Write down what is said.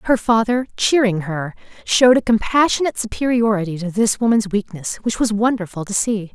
Her father, cheering her, showed a compassionate superiority to this woman's weakness, which was wonderful to see.